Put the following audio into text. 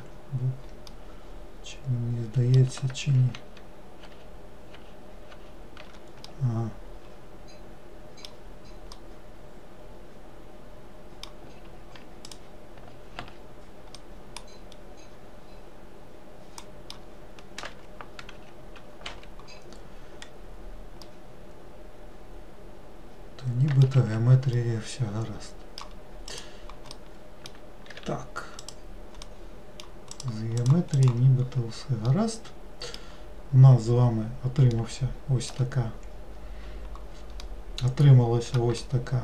Чи мені здається, чи ні. Ага. То нібито геометрія все гаразд. Так. З геометрії нібито все гаразд. У нас з вами отрималася ось така